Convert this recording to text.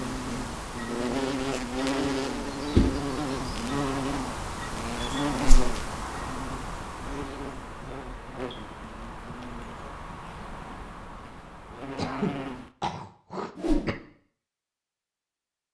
(no speech)